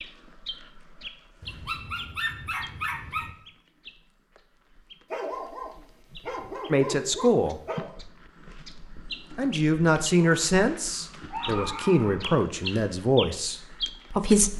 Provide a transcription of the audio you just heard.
Mates at school. And you've not seen her since? There was keen reproach in Ned's voice. Of his